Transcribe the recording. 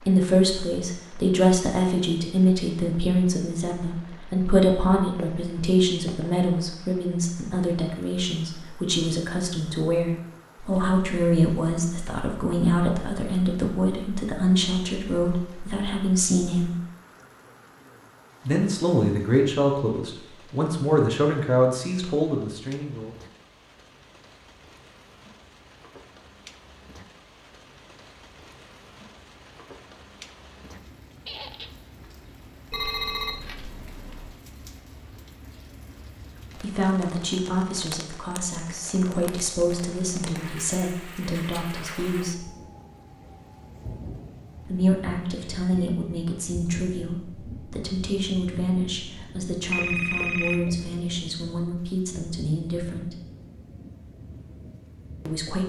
In the first place, they dressed the effigy to imitate the appearance of Nizamna, and put upon it representations of the medals, ribbons, and other decorations which he was accustomed to wear. Oh, how dreary it was, the thought of going out at the other end of the wood into the unsheltered road without having seen him. Then slowly the great shell closed. Once more the shouting crowd seized hold of the straining rope. He found that the chief officers of the Cossacks seemed quite disposed to listen to what he said and to adopt his views. The mere act of telling it would make it seem trivial. The temptation would vanish as the charm of fond words vanishes when one repeats them to the indifferent. It was quite